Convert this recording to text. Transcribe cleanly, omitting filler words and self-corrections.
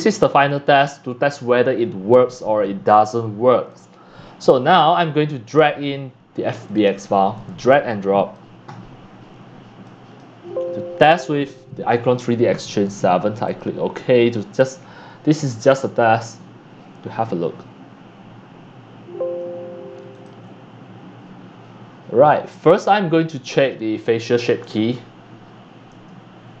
This is the final test to test whether it works or it doesn't work. So now I'm going to drag in the FBX file, drag and drop, to test with the Iclone 3D Exchange 7. I click OK to this is just a test to have a look. Right, first I'm going to check the facial shape key.